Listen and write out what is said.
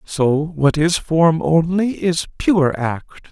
So what is form only is pure act.